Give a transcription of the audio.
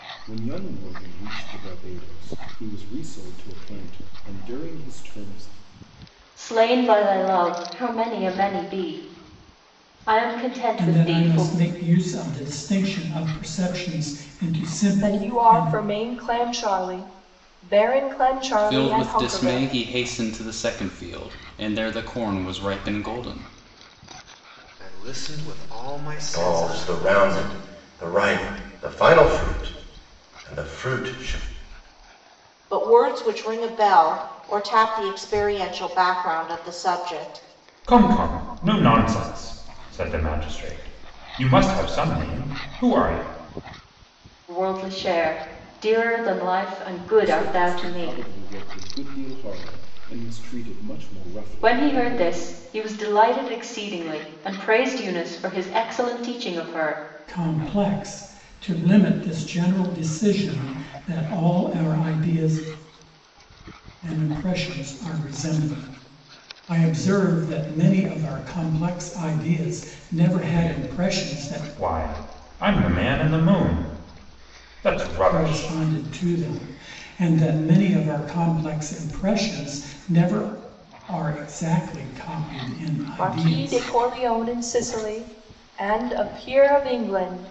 When young Morgan reached the Barbados, he was resold to a planter, and during his terms, slain by thy love, how many a many be. I am content and with thee. And then I must make use of the distinction of perceptions into simple. And you are for Main Clan Charlie, Baron Clan Charlie. Filled with dismay, he hastened to the second field, and there the corn was ripe and golden. I listened with all my senses. All surrounded, the ripe, the final fruit, and the fruit should. But words which ring a bell or tap the experiential background of the subject. Come, no nonsense, said the magistrate. You must have some name. Who are you? Worldly share, dearer than life and good art thou to me. And was treated much more roughly. When he heard this, he was delighted exceedingly, and praised Eunice for his excellent teaching of her. Complex, to limit this general decision that all our ideas and impressions are resembling. I observe that many of our complex ideas never had impressions that... Why, I'm the man in the moon. That's rubbish. Corresponded to them. And that many of our complex impressions never are exactly copied in ideas. Marquis de Corleone in Sicily, and a peer of England,